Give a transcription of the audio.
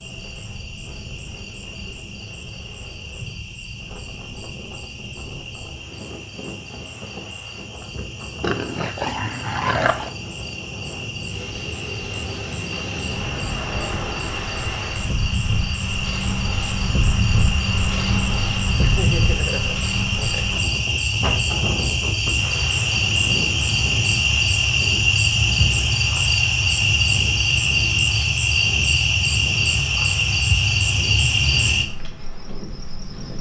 (no speech)